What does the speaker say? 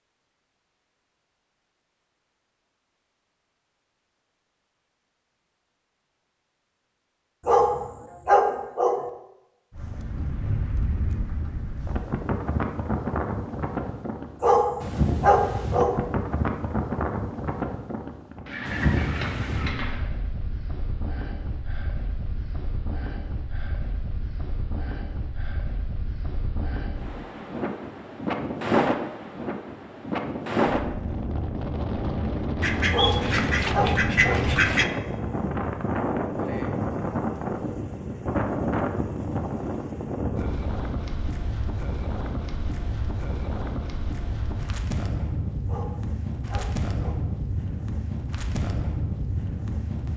(no speech)